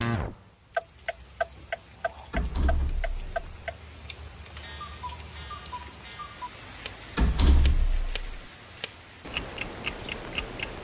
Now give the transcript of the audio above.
(no speech)